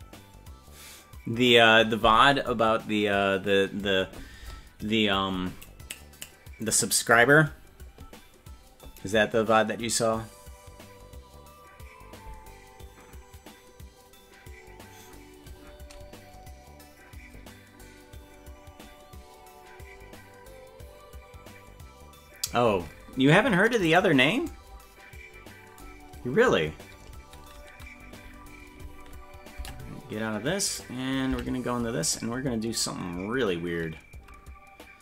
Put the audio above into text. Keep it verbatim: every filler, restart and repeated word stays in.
The uh, the V O D about the uh, the the the um the subscriber. Is that the V O D that you saw? Oh, you haven't heard of the other name? Really? Get out of this, and we're gonna go into this, and we're gonna do something really weird.